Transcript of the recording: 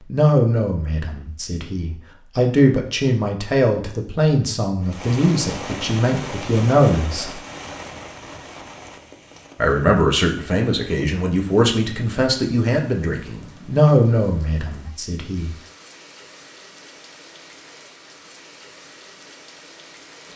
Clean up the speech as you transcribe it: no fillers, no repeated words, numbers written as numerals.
"No, no, madam," said he, "I do but tune my tail to the plain song of the music which you make with your nose." "I remember a certain famous occasion when you forced me to confess that you had been drinking." "No, no, madam," said he.